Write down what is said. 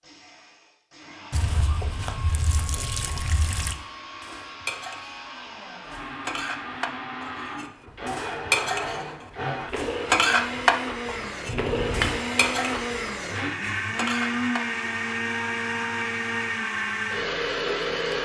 (no speech)